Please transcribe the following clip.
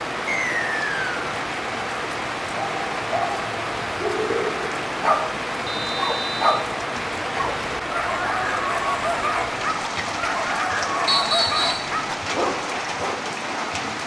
(no speech)